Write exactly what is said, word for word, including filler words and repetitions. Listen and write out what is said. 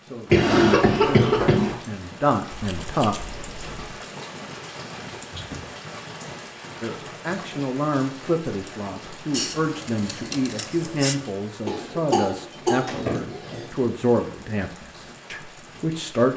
So and dot and top. The action alarm flippity flop to urge them to eat a few handfuls of sawdust afterward to absorb the dampness, which starts